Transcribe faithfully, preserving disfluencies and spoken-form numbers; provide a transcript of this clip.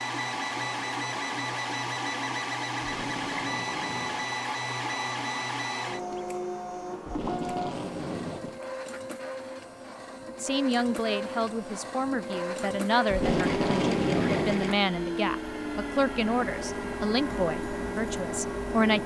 Same young blade held with his former view that another than Archangel had been the man in the gap, a clerk in orders, a link boy, virtuous, or an